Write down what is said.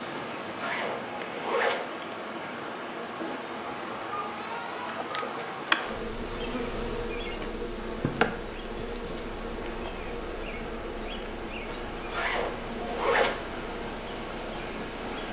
(no speech)